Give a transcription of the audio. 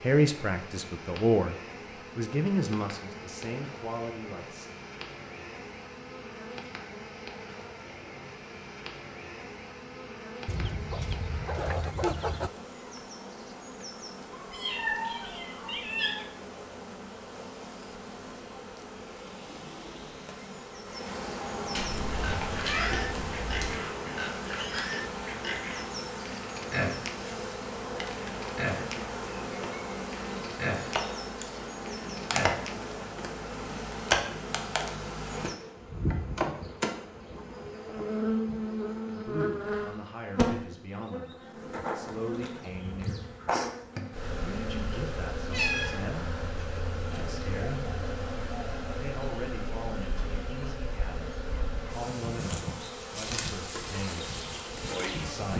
Harry's practice with the oar was giving his muscles the same quality like sailing. On the higher ridges beyond them, slowly came nearer. "Where did you get that song, Sam?" asked Harry. They had already fallen into an easy habit of calling one another by the first name. "Oi!" sighed